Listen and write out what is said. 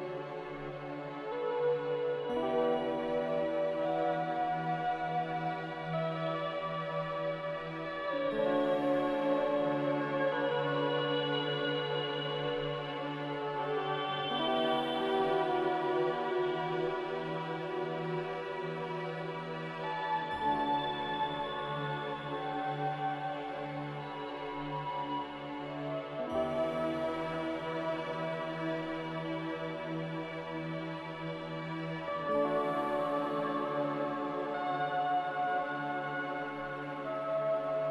(no speech)